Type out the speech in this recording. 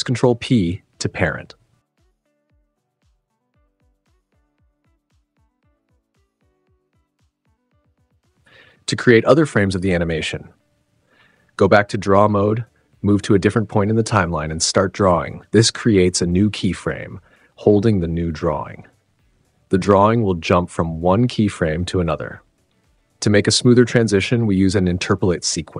Control P to parent. To create other frames of the animation, go back to draw mode, move to a different point in the timeline and start drawing. This creates a new keyframe holding the new drawing. The drawing will jump from one keyframe to another. To make a smoother transition, we use an interpolate sequence.